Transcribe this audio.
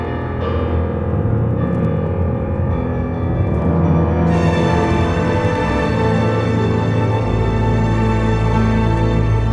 (no speech)